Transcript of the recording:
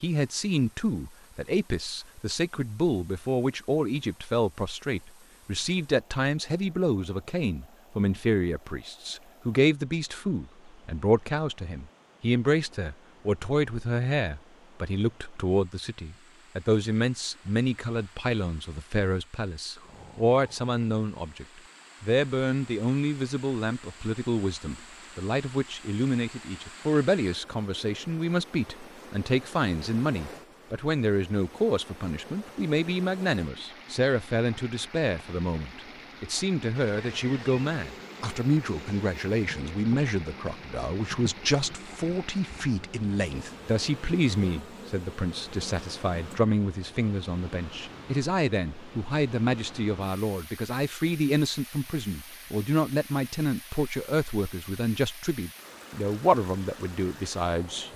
He had seen, too, that Apis, the sacred bull before which all Egypt fell prostrate, received at times heavy blows of a cane from inferior priests, who gave the beast food and brought cows to him. He embraced her, or toyed with her hair, but he looked toward the city, at those immense, many-colored pylons of the pharaoh's palace, or at some unknown object. There burned the only visible lamp of political wisdom, the light of which illuminated Egypt. For rebellious conversation we must beat, and take fines in money, but when there is no cause for punishment, we may be magnanimous. Sarah fell into despair for the moment. It seemed to her that she would go mad. After mutual congratulations, we measured the crocodile, which was just 40 feet in length. "Does he please me?" said the prince, dissatisfied, drumming with his fingers on the bench. "It is I, then, who hide the majesty of our lord, because I free the innocent from prison, or do not let my tenant torture earth workers with unjust tribute." "There are one of them that would do it besides.